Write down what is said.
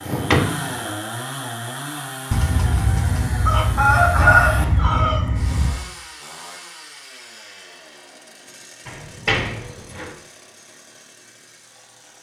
(no speech)